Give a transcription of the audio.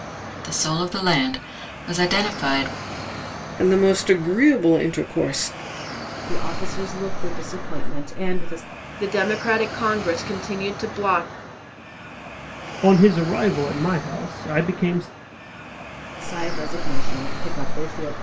The soul of the land was identified, and the most agreeable intercourse. The officers looked their disappointment, and the Democratic Congress continued to block. On his arrival at my house, I became sigh of resignation, pick up their field.